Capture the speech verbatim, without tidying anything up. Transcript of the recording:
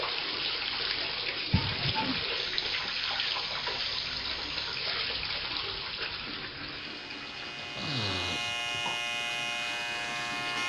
(no speech)